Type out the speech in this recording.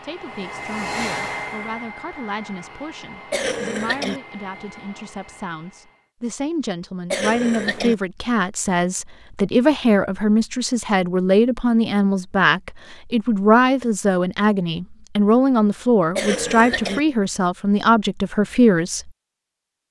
The shape of the external ear, or rather cartilaginous portion, is admirably adapted to intercept sounds. The same gentleman, writing of a favorite cat, says that if a hair of her mistress's head were laid upon the animal's back, it would writhe as though in agony, and rolling on the floor, would strive to free herself from the object of her fears.